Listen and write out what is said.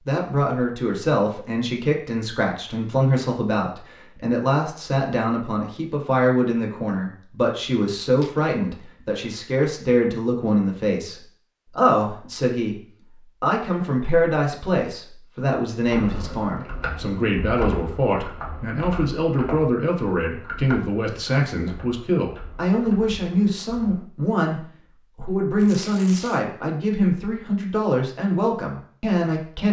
That brought her to herself, and she kicked and scratched and flung herself about, and at last sat down upon a heap of firewood in the corner, but she was so frightened that she scarce dared to look one in the face. "Oh," said he, "I come from Paradise Place," for that was the name of his farm. Some great battles were fought, and Alfred's elder brother Ethelred, king of the West Saxons, was killed. "I only wish I knew someone who would bring the son inside. I'd give him $300 and welcome. I can't